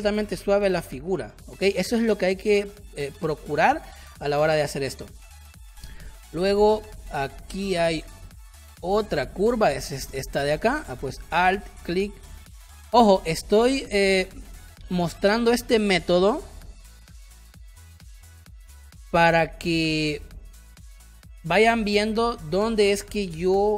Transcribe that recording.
Totalmente suave la figura, ¿ok? Eso es lo que hay que procurar a la hora de hacer esto. Luego aquí hay otra curva, es esta de acá. Pues Alt, clic. Ojo, estoy mostrando este método para que vayan viendo dónde es que yo